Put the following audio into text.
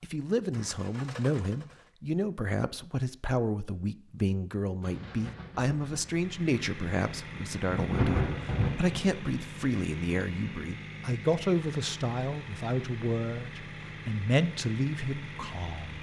If you live in his home and know him, you know perhaps what his power with a weak, vain girl might be. I am of a strange nature, perhaps, Usadardal went on, but I can't breathe freely in the air you breathe. I got over the stile without a word and meant to leave him calm.